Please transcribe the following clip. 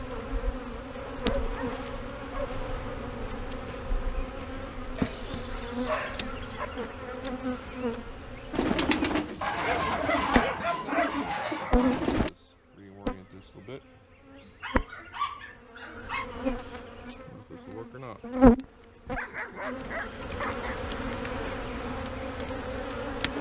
Reorient this a little bit. If this will work or not.